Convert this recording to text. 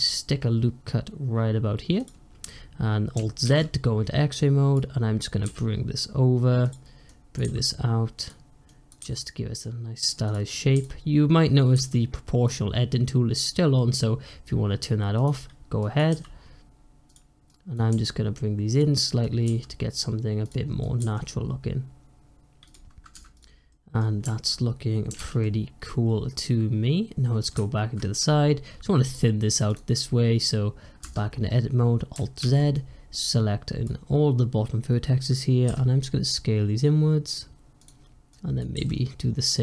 stick a loop cut right about here, and Alt Z to go into X-ray mode, and I'm just going to bring this over, bring this out, just to give us a nice stylized shape. You might notice the proportional editing tool is still on, so if you want to turn that off, go ahead. And I'm just going to bring these in slightly to get something a bit more natural looking. And that's looking pretty cool to me. Now let's go back into the side. Just want to thin this out this way, so back into edit mode, Alt Z, selecting all the bottom vertexes here, and I'm just going to scale these inwards, and then maybe do the same